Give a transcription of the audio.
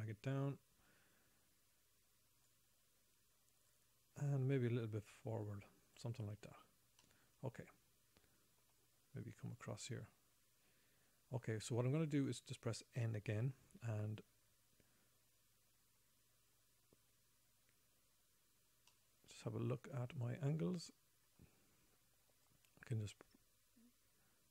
drag it down. And maybe a little bit forward, something like that. Okay. Maybe come across here. Okay, so what I'm going to do is just press N again and just have a look at my angles. I can just